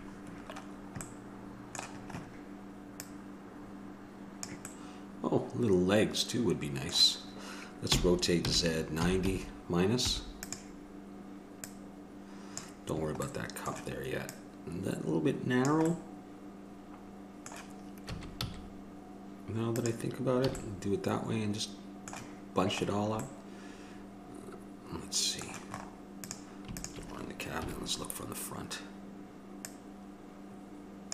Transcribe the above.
Oh, little legs too would be nice. Let's rotate Z 90 minus. Don't worry about that cup there yet. And that a little bit narrow. Now that I think about it, do it that way and just bunch it all up. Let's see. We're in the cabinet. Let's look from the front.